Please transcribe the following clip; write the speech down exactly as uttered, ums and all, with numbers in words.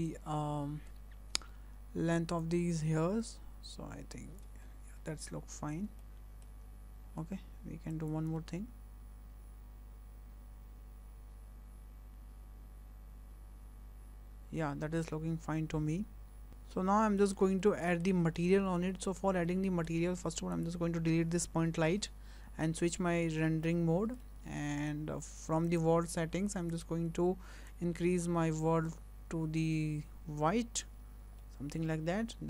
the um, length of these hairs. So I think that's look fine. Okay, we can do one more thing. Yeah, that is looking fine to me. So now I'm just going to add the material on it. So for adding the material, first of all I'm just going to delete this point light and switch my rendering mode, and uh, from the world settings I'm just going to increase my world to the white, something like that.